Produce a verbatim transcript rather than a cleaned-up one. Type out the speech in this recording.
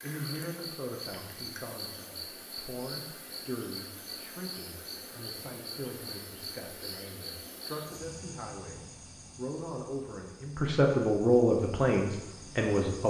In New Zealand, the soda fountain is garbage, torn, dirty, shrinking, and the sight filled me with disgust and anger. Struck the dusty highway, rode on over an imperceptible roll of the plains, and was